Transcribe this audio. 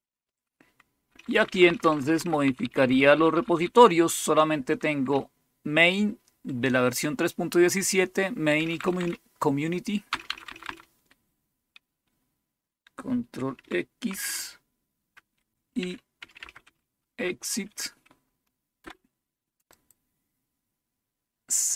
Y aquí entonces modificaría los repositorios. Solamente tengo main de la versión 3.17, main y community. Control X y exit.